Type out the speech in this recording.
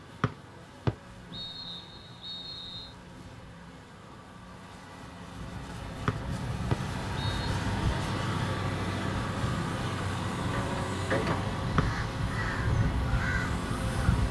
(no speech)